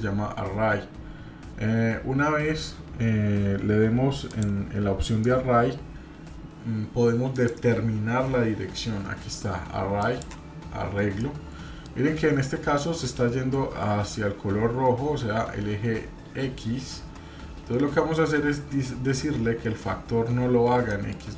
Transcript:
se llama Array. Una vez le demos en la opción de Array, podemos determinar la dirección. Aquí está Array, arreglo. Miren que en este caso se está yendo hacia el color rojo, o sea el eje X. Entonces lo que vamos a hacer es decirle que el factor no lo haga en X,